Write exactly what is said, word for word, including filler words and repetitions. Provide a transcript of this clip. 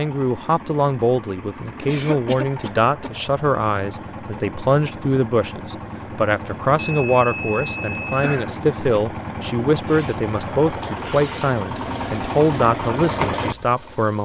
Kangaroo hopped along boldly with an occasional warning to Dot to shut her eyes as they plunged through the bushes, but after crossing a watercourse and climbing a stiff hill, she whispered that they must both keep quite silent and told Dot to listen as she stopped for a moment.